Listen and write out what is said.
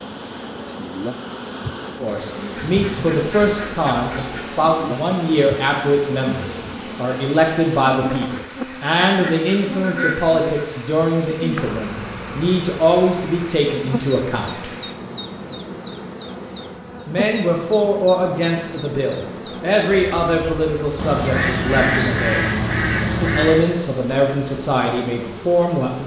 Bismillah. Force meets for the first time about 1 year after its members are elected by the people, and the influence of politics during the interim needs always to be taken into account. Men were for or against the bill. Every other political subject was left in abeyance. Elements of American society may perform